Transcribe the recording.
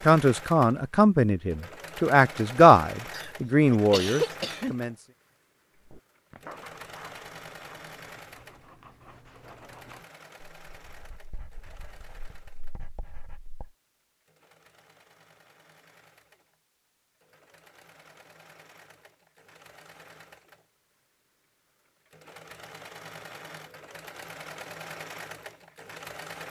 Kanto's Khan accompanied him to act as guide. The green warriors commencing.